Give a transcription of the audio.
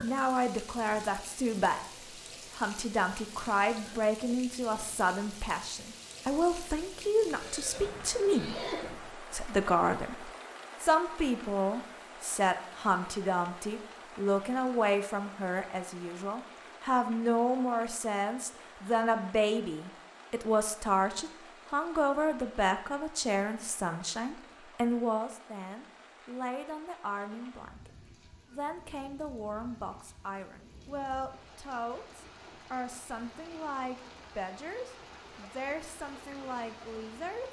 Now I declare that's too bad, Humpty Dumpty cried, breaking into a sudden passion. I will thank you not to speak to me, said the gardener. Some people, said Humpty Dumpty, looking away from her as usual, have no more sense than a baby. It was starched, hung over the back of a chair in the sunshine, and was then laid on the ironing blanket. Then came the warm box iron. Well, toads are something like badgers. There's something like lizards.